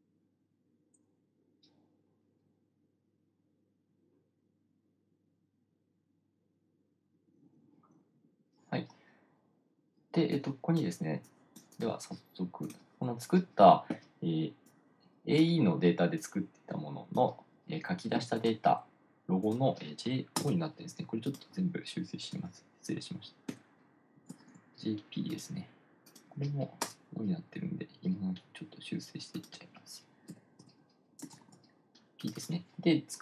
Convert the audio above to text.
はい。で、ここにですね、では早速、この作った、AE のデータで作っていたものの、書き出したデータ、ロゴの JO になってですね、これちょっと全部修正します。失礼しました。JP ですね。これも O になってるんで、今ちょっと修正していっちゃいます。P ですね。で、